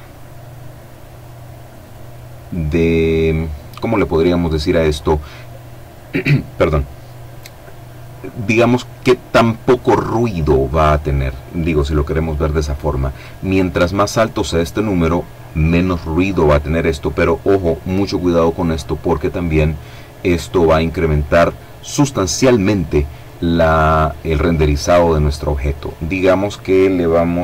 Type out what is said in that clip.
¿cómo le podríamos decir a esto? Perdón. Digamos que tan poco ruido va a tener, digo, si lo queremos ver de esa forma. Mientras más alto sea este número, menos ruido va a tener esto, pero ojo, mucho cuidado con esto, porque también esto va a incrementar sustancialmente el renderizado de nuestro objeto. Digamos que le vamos